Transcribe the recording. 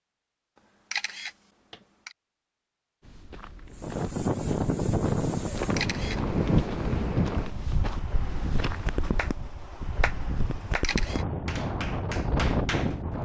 (no speech)